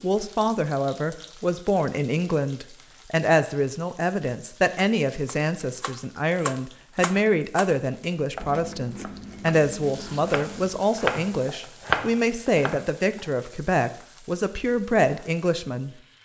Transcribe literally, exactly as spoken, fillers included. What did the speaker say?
Wolfe's father, however, was born in England, and as there is no evidence that any of his ancestors in Ireland had married other than English Protestants, and as Wolfe's mother was also English, we may say that the victor of Quebec was a pure-bred Englishman.